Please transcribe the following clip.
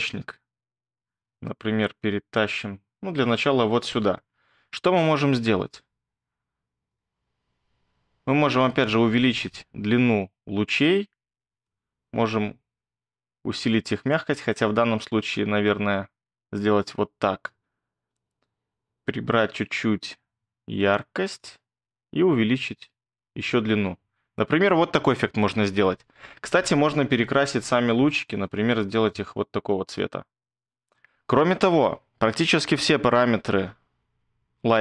Например, перетащим, для начала вот сюда. Что мы можем сделать? Мы можем опять же увеличить длину лучей, можем усилить их мягкость, хотя в данном случае, наверное, сделать вот так. Прибрать чуть-чуть яркость и увеличить еще длину. Например, вот такой эффект можно сделать. Кстати, можно перекрасить сами лучики, например, сделать их вот такого цвета. Кроме того, практически все параметры